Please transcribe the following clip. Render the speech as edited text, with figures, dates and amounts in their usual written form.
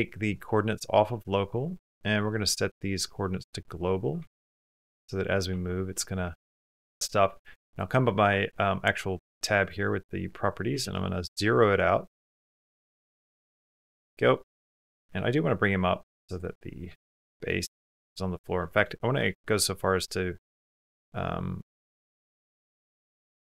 take the coordinates off of local, and we're going to set these coordinates to global so that as we move, it's going to stop. I'll come up my actual tab here with the properties, and I'm going to zero it out. Go. And I do want to bring him up so that the base is on the floor. In fact, I want to go so far as to